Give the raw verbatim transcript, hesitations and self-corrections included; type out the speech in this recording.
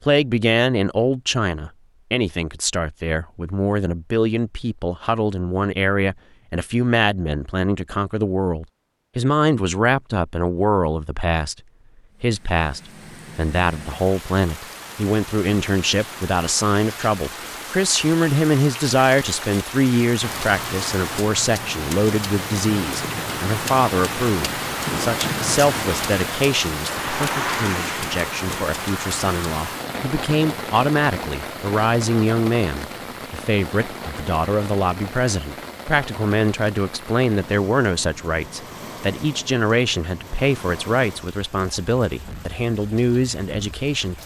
Plague began in old China. Anything could start there, with more than a billion people huddled in one area and a few madmen planning to conquer the world. His mind was wrapped up in a whirl of the past. His past, and that of the whole planet. He went through internship without a sign of trouble. Chris humored him in his desire to spend three years of practice in a poor section loaded with disease, and her father approved. Such selfless dedication was the perfect image projection for a future son-in-law, who became automatically a rising young man, the favorite of the daughter of the lobby president. Practical men tried to explain that there were no such rights, that each generation had to pay for its rights with responsibility, that handled news and education